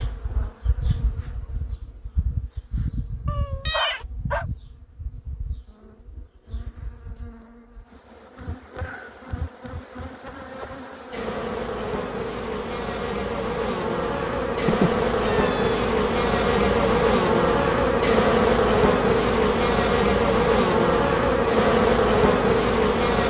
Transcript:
(no speech)